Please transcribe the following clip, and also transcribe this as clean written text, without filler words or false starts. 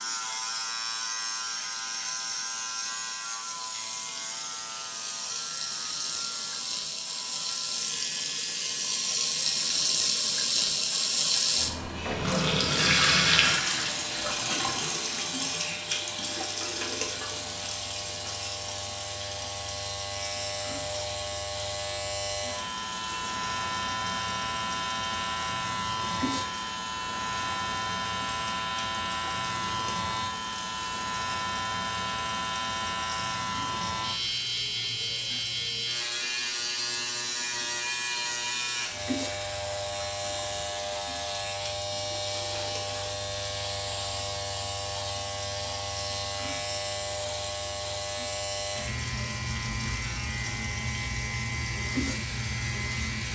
(no speech)